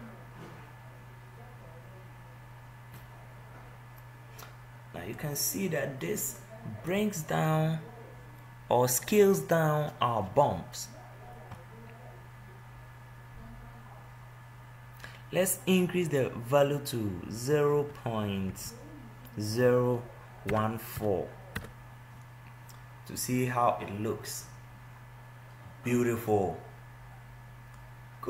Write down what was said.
Now you can see that this brings down or scales down our bumps. Let's increase the value to 0.014 to see how it looks. Beautiful.